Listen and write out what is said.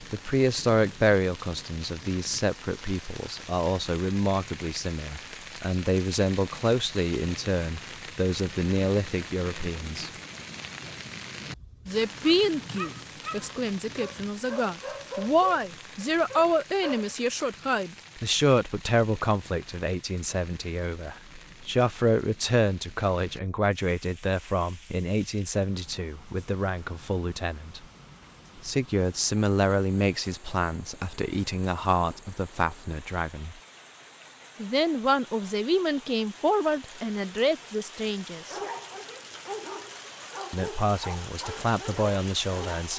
The prehistoric burial customs of these separate peoples are also remarkably similar, and they resemble closely in turn those of the Neolithic Europeans. "The Pinky!" exclaimed the captain of the guard. "Why, they're our enemies, ye short hide!" The short but terrible conflict of 1870 over, Joffre returned to college and graduated therefrom in 1872 with the rank of full lieutenant. Sigurd similarly makes his plans after eating the heart of the Fafnir dragon. Then one of the women came forward and addressed the strangers. And at parting was to clap the boy on the shoulder and